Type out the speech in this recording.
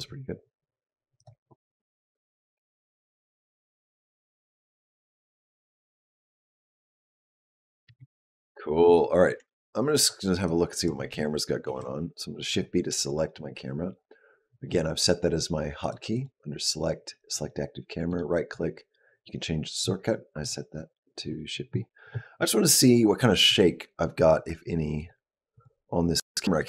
That's pretty good. Cool. All right. I'm just going to have a look and see what my camera's got going on. So I'm going to Shift B to select my camera. Again, I've set that as my hotkey under select active camera, right click. You can change the shortcut. I set that to Shift B. I just want to see what kind of shake I've got, if any, on this camera.